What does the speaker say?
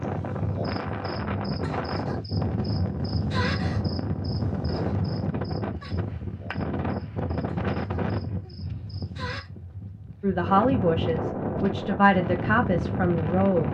Through the holly bushes, which divided the coppice from the road.